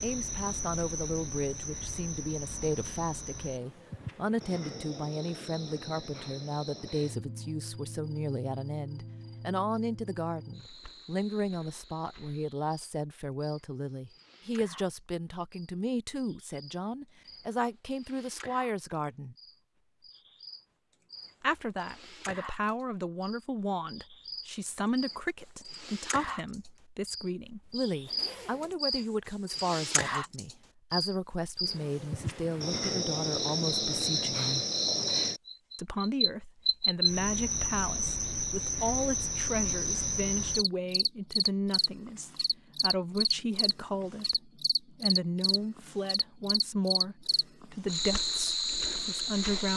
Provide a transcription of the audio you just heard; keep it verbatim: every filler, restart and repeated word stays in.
Ames passed on over the little bridge, which seemed to be in a state of fast decay, unattended to by any friendly carpenter now that the days of its use were so nearly at an end, and on into the garden, lingering on the spot where he had last said farewell to Lily. "He has just been talking to me, too," said John, "as I came through the squire's garden." After that, by the power of the wonderful wand, she summoned a cricket and taught him this greeting. "Lily, I wonder whether you would come as far as that with me." As the request was made, Missus Dale looked at her daughter almost beseechingly. Upon the earth, and the magic palace, with all its treasures, vanished away into the nothingness out of which he had called it, and the gnome fled once more to the depths of his underground